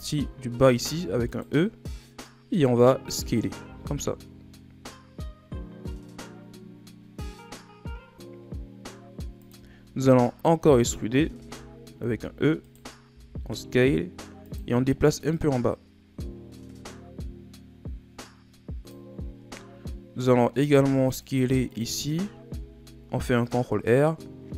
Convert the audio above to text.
partie du bas ici avec un E et on va scaler comme ça. Nous allons encore extruder avec un E, on scale et on déplace un peu en bas. Nous allons également scaler ici, on fait un CTRL R